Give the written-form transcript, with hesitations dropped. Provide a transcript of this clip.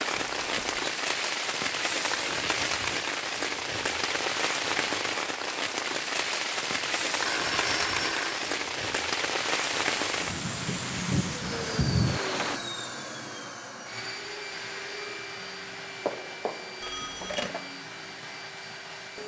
(no speech)